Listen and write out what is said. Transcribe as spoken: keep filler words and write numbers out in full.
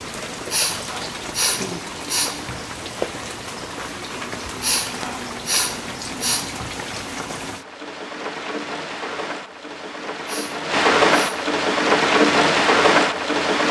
(no speech)